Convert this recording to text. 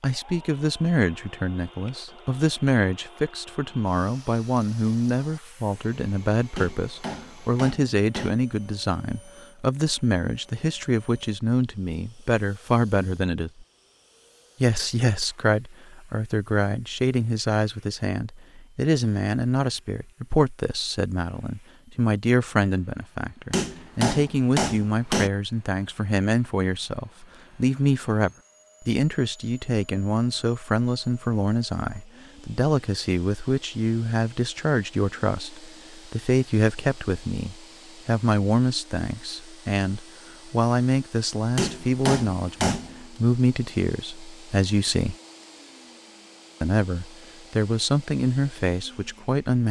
"I speak of this marriage," returned Nicholas, "of this marriage fixed for tomorrow by one who never faltered in a bad purpose, or lent his aid to any good design, of this marriage, the history of which is known to me better, far better than it is." "Yes, yes," cried Arthur Gride, shading his eyes with his hand. "It is a man, and not a spirit. Report this," said Madeline, "to my dear friend and benefactor, and taking with you my prayers and thanks for him and for yourself, leave me forever. The interest you take in one so friendless and forlorn as I, the delicacy with which you have discharged your trust, the faith you have kept with me, have my warmest thanks, and, while I make this last feeble acknowledgment, move me to tears, as you see." Than ever, there was something in her face which quite unmatched